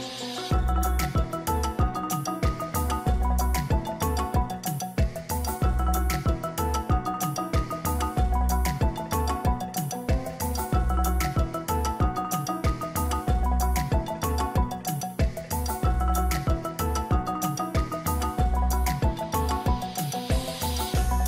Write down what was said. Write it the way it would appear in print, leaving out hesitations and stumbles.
(no speech)